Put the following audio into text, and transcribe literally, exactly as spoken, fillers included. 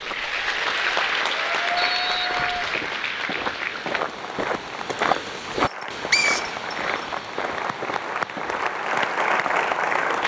(no speech)